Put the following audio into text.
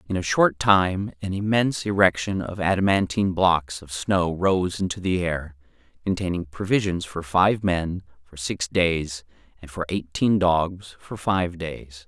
In a short time, an immense erection of adamantine blocks of snow rose into the air, containing provisions for 5 men for 6 days and for 18 dogs for 5 days.